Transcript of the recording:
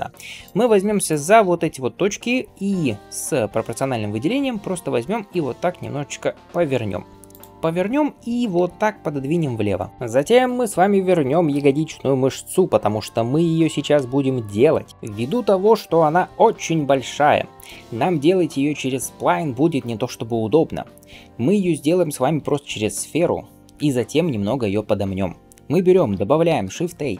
место. Мы возьмемся за вот эти вот точки и с пропорциональным выделением просто возьмем и вот так немножечко повернем. Повернем и вот так пододвинем влево. Затем мы с вами вернем ягодичную мышцу, потому что мы ее сейчас будем делать. Ввиду того, что она очень большая, нам делать ее через сплайн будет не то чтобы удобно. Мы ее сделаем с вами просто через сферу и затем немного ее подомнем. Мы берем, добавляем Shift-A